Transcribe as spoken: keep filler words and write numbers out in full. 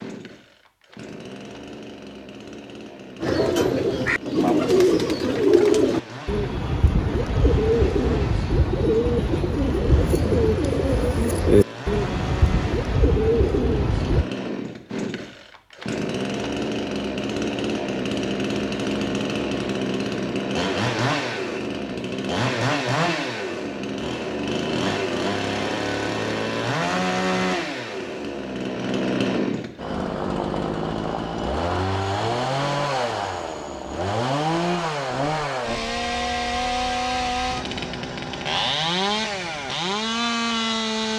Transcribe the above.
(no speech)